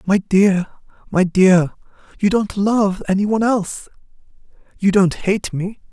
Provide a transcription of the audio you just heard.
My dear, you don't love anyone else. You don't hate me.